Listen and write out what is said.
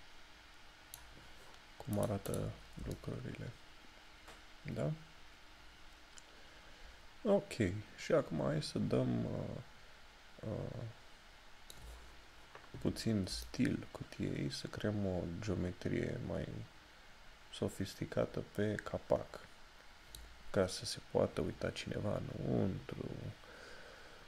cum arată lucrurile. Da? Ok. Și acum hai să dăm puțin stil cutiei, să creăm o geometrie mai sofisticată pe capac, ca să se poată uita cineva înăuntru,